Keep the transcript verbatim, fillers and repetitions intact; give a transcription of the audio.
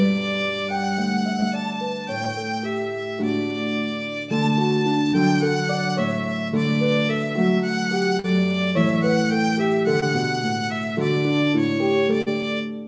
(no speech)